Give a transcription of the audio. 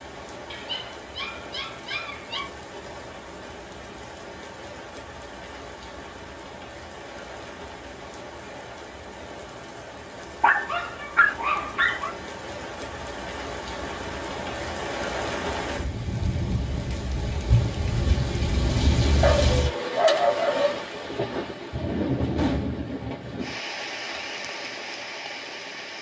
(no speech)